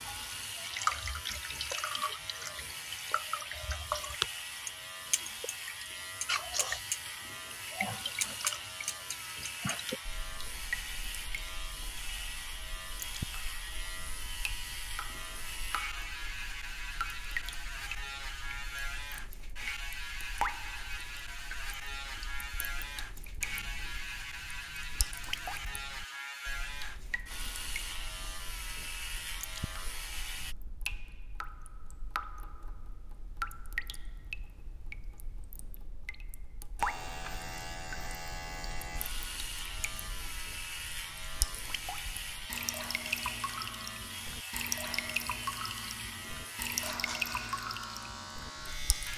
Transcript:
(no speech)